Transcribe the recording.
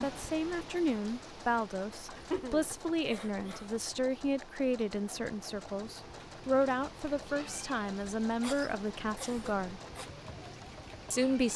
That same afternoon, Baldos, blissfully ignorant of the stir he had created in certain circles, rode out for the first time as a member of the castle guard. Soon be